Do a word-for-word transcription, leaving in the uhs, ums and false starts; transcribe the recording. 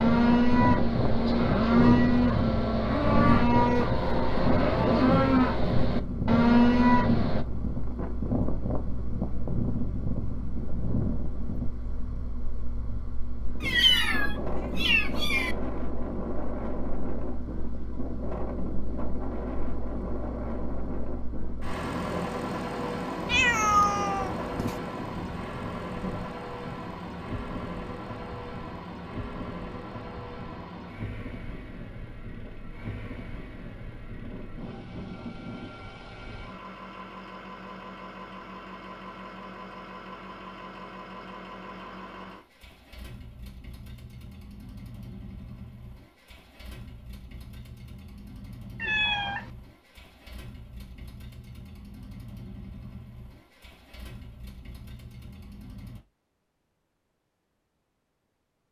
(no speech)